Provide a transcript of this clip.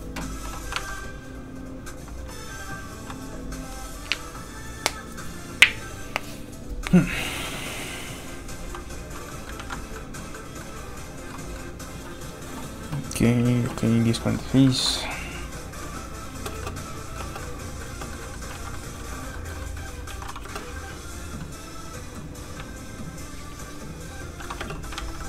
Ok, 10:46.